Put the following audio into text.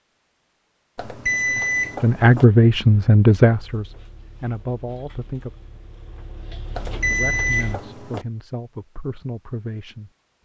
than aggravations and disasters, and above all to think of direct menace for himself of personal privation.